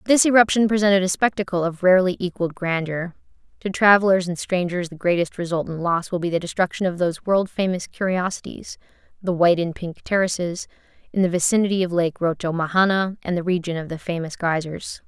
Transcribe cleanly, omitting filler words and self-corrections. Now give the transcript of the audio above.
This eruption presented a spectacle of rarely equaled grandeur. To travelers and strangers, the greatest resultant loss will be the destruction of those world-famous curiosities, the white and pink terraces, in the vicinity of Lake Rotomahana and the region of the famous geysers.